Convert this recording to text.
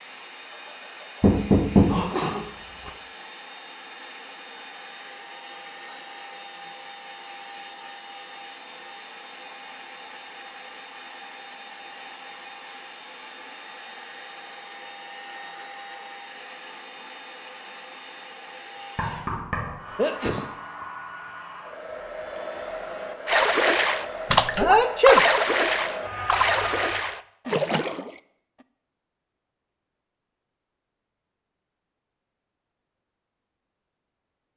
(no speech)